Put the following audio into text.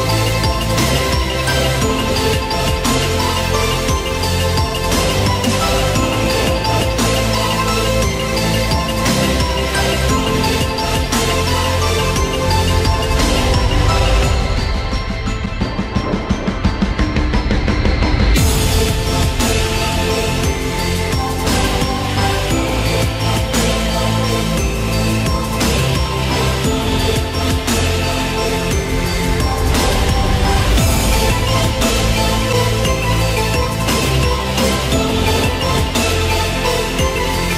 (no speech)